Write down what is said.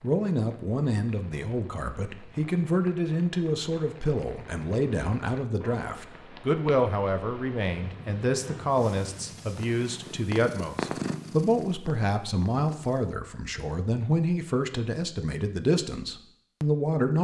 Rolling up one end of the old carpet, he converted it into a sort of pillow and lay down out of the draft. Goodwill, however, remained, and this the colonists abused to the utmost. The boat was perhaps a mile farther from shore than when he first had estimated the distance. The water